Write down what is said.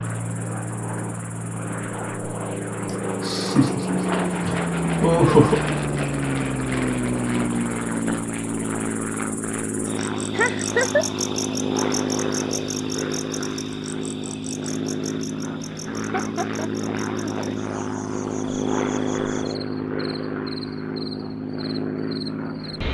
(no speech)